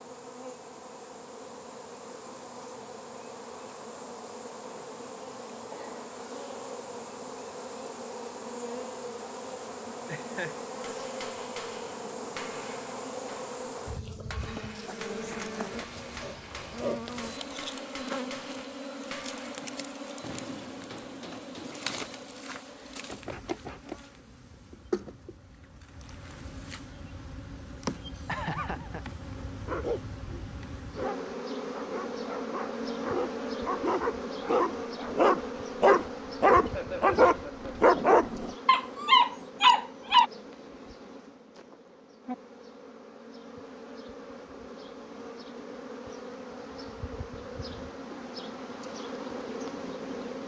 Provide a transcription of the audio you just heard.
(no speech)